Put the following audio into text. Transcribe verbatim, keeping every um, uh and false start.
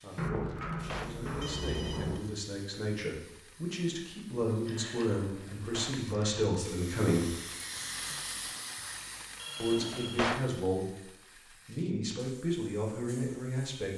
The snake and in the snake's nature, which is to keep low and squirm and proceed by stealth and cunning. Towards King Caswall, Mimi spoke bitterly of her in every aspect.